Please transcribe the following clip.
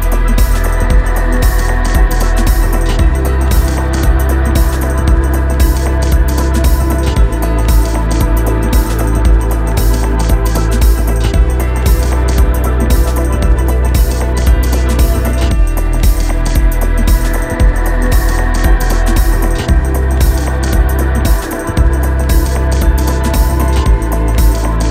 (no speech)